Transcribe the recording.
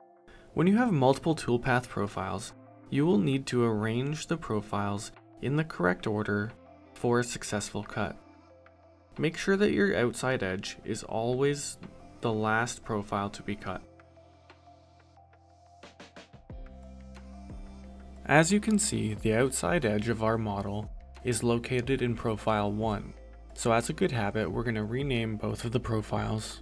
When you have multiple toolpath profiles, you will need to arrange the profiles in the correct order for a successful cut. Make sure that your outside edge is always the last profile to be cut. As you can see, the outside edge of our model is located in profile 1. So as a good habit, we're going to rename both of the profiles